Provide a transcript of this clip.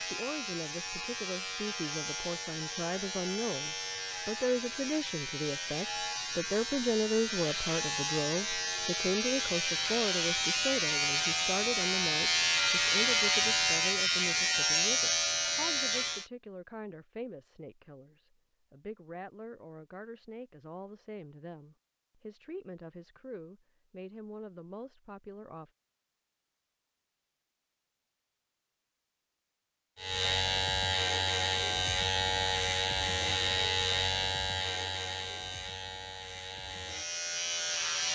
The origin of this particular species of the porcine tribe is unknown, but there is a tradition to the effect that their progenitors were a part of the drove that came to the coast of Florida with DeSoto when he started on the march which ended with the discovery of the Mississippi River. Hogs of this particular kind are famous snake killers. A big rattler or a garter snake is all the same to them. His treatment of his crew made him one of the most popular officers.